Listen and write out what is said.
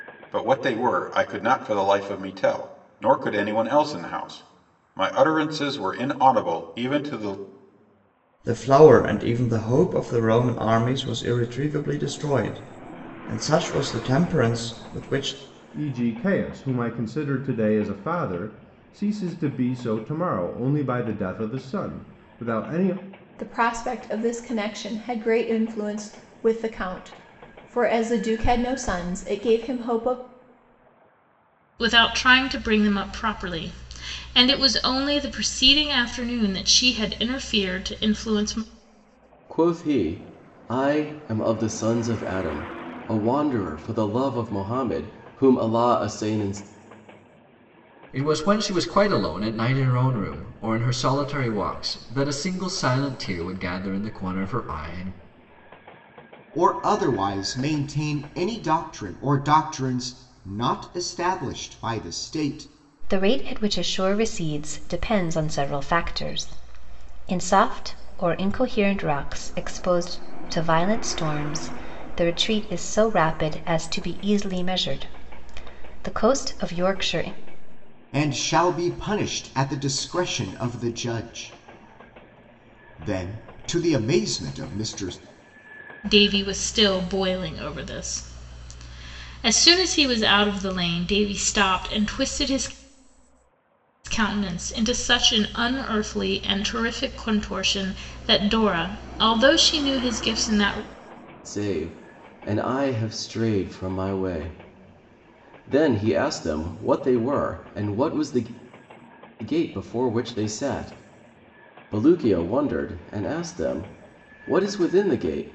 but what they were I could not for the life of me tell, nor could anyone else in the house. My utterances were inaudible even to the flower, and even the hope of the Roman armies was irretrievably destroyed. And such was the temperance with which E.G. Caius, whom I consider today as a father, ceases to be so tomorrow only by the death of his son, without any... The prospect of this connection had great influence with the Count, for as the Duke had no sons, it gave him hope of... without trying to bring them up properly. And it was only the preceding afternoon that she had interfered to influence... Quoth he, I am of the sons of Adam, a wanderer for the love of Mohammed, whom Allah assains. It was when she was quite alone at night in her own room, or in her solitary walks, that a single silent tear would gather in the corner of her eye, or otherwise maintain any doctrine or doctrines not established by the state. The rate at which a shore recedes depends on several factors. In soft or incoherent rocks exposed to violent storms, the retreat is so rapid as to be easily measured. The coast of Yorkshire and shall be punished at the discretion of the judge. Then, to the amazement of Mr. Davy was still boiling over this. As soon as he was out of the lane, Davy stopped and twisted his countenance into such an unearthly and terrific contortion that Dora, although she knew his gifts in that save, and I have strayed from my way. Then he asked them what they were, and what was the gate before which they sat. Bulukiya wondered, and asked them, What is within the gate?